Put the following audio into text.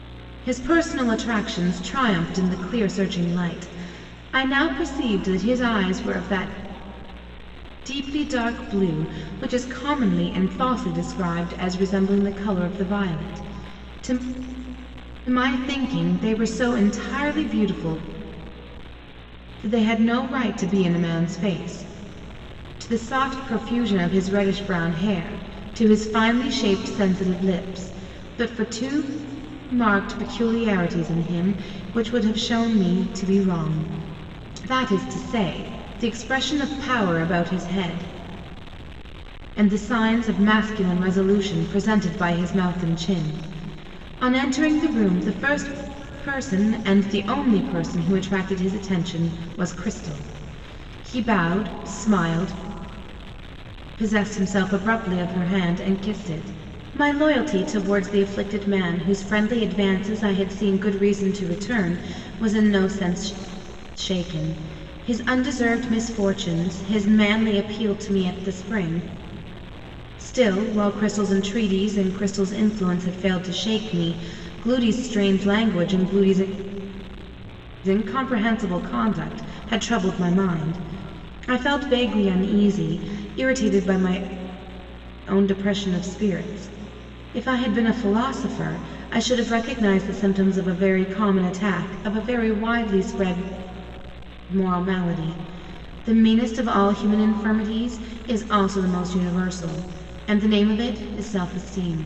His personal attractions triumphed in the clear, searching light. I now perceived that his eyes were of that deeply dark blue which is commonly and falsely described as resembling the color of the violet. To my thinking, they were so entirely beautiful that they had no right to be in a man's face. To the soft profusion of his reddish-brown hair, to his finely shaped, sensitive lips, but for two marked peculiarities in him which would have shown me to be wrong. That is to say, the expression of power about his head, and the signs of masculine resolution presented by his mouth and chin. On entering the room, the first person and the only person who attracted his attention was Crystal. He bowed, smiled, possessed himself abruptly of her hand, and kissed it. My loyalty towards the afflicted man, whose friendly advances I had seen good reason to return, was in no sense shaken. His undeserved misfortunes, his manly appeal to me at the spring. Still, while Crystal's entreaties and Crystal's influence had failed to shake me, Gloody's strange language and Gloody's incomprehensible conduct had troubled my mind. I felt vaguely uneasy, irritated by my own depression of spirits. If I had been a philosopher, I should have recognized the symptoms of a very common attack, of a very widely spread moral malady. The meanest of all human infirmities is also the most universal, and the name of it is self-esteem.